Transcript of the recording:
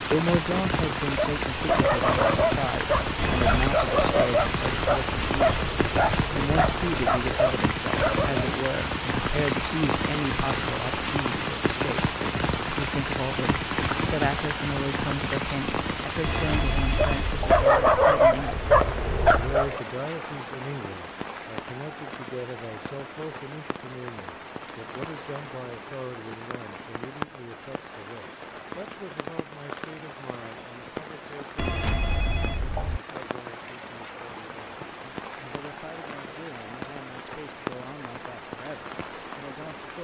Though more ground had been so completely divided by tribes, and the amounts of displays in such utter confusion, in one seated he recovered himself, as it were, and prepared to seize any possible opportunity of escape. You think of all this, said Athos in a low tone to D'Artagnan, after explaining to him French with the where is the diocese in England are connected together by so close an intercommunion that what is done by authority in one immediately affects the rest. Such was about my state of mind on the publication of February 1841. But if I had been given, I had no space to go on like that forever.